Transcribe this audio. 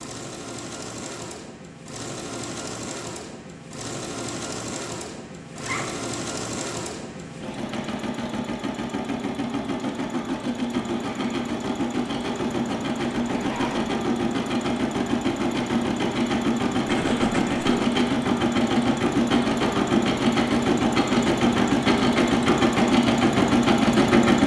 (no speech)